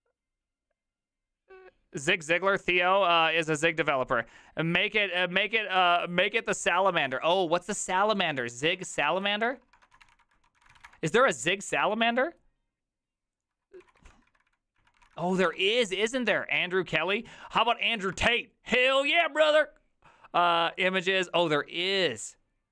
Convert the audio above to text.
Zig Ziglar, Theo is a Zig developer. Make it the salamander. Oh, what's the salamander? Zig salamander? Is there a Zig salamander? Oh, there is, isn't there? Andrew Kelly. How about Andrew Tate? Hell yeah, brother. Images. Oh, there is.